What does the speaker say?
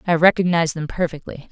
I recognized them perfectly.